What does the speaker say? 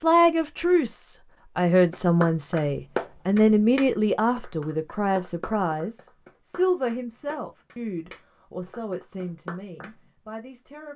"Flag of truce!" I heard some one say, and then immediately after, with a cry of surprise, Silver himself, subdued, or so it seemed to me, by these terrifying